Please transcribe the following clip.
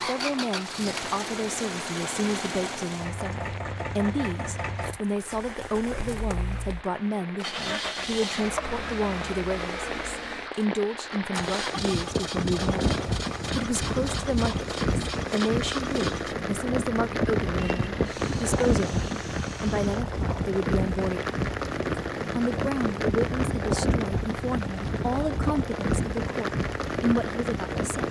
Several men came up to offer their services as soon as the boats alongside, and these, when they saw that the owner of the wines had brought men with him who would transport the wine to the warehouses, indulged in some rough deals before moving on. It was close to the marketplace, and there she would, as soon as the market opened in the morning, dispose of them, and by 9 o'clock they would be on board again. On the ground, the witness had destroyed beforehand all of confidence of the court in what he was about to say.